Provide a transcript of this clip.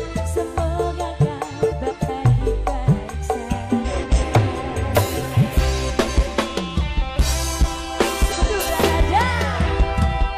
(no speech)